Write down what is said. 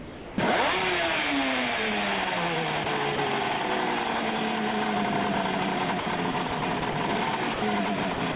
(no speech)